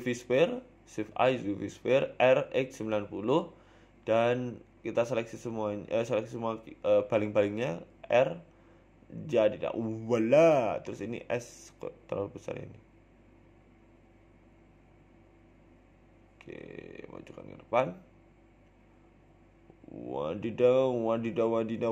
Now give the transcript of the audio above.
sphere, shift I UV sphere, R X90, dan kita seleksi semua baling-balingnya, R jadi wala. Terus ini S kok terlalu besar ini. Oke, majukan ke depan. Wadidaw.